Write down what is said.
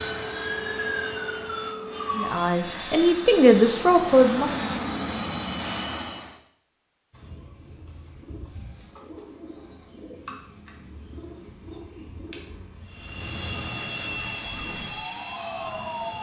Eyes. And you think that the straw code must.